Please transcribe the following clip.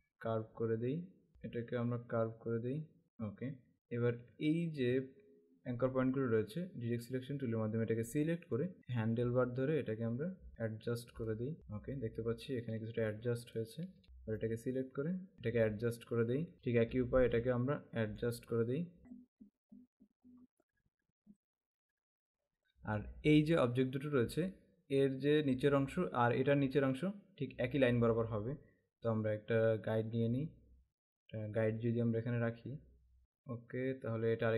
Curve করে দেই, এটাকে আমরা কার্ভ করে দেই। ওকে, এবার এই যে অ্যাঙ্কর পয়েন্টগুলো রয়েছে ডিরেক্ট সিলেকশন টুলের মাধ্যমে এটাকে সিলেক্ট করে হ্যান্ডেল বার ধরে এটাকে আমরা অ্যাডজাস্ট করে দিই। ওকে, দেখতে পাচ্ছি এখানে কিছুটা অ্যাডজাস্ট হয়েছে। আর এটাকে সিলেক্ট করে এটাকে অ্যাডজাস্ট করে দিই। ঠিক একই উপায় এটাকে আমরা অ্যাডজাস্ট করে দিই। আর এই যে অবজেক্ট দুটো রয়েছে এর যে নিচের অংশ আর এটার নিচের অংশ ঠিক একই লাইন বরাবর হবে। তো আমরা একটা গাইড নিয়ে নিই, গাইড যদি আমরা এখানে রাখি, ওকে, তাহলে এটা